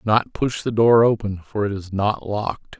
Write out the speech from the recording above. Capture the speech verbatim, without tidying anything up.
not push the door open, for it is not locked.